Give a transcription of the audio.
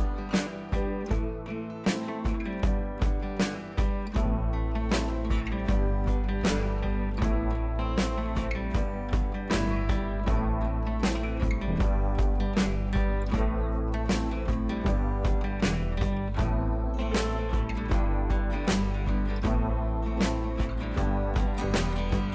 (no speech)